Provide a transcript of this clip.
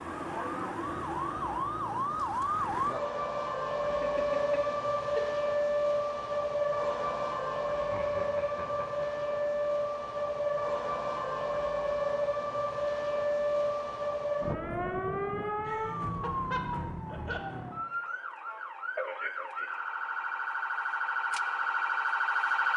(no speech)